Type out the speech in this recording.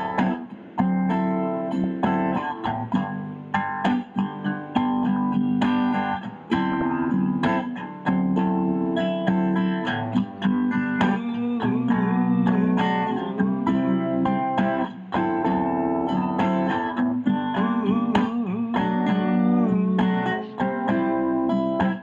(no speech)